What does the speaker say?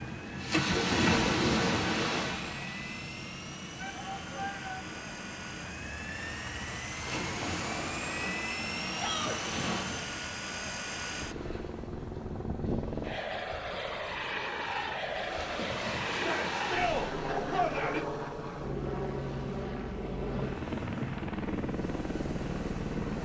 (no speech)